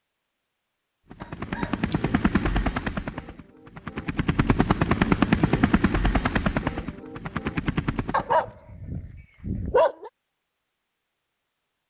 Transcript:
(no speech)